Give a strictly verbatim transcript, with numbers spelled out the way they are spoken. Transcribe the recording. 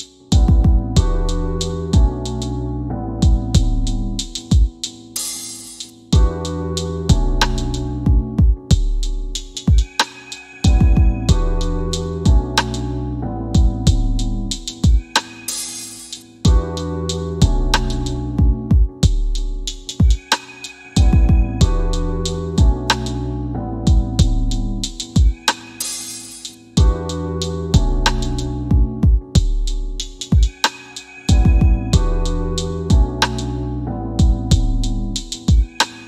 (no speech)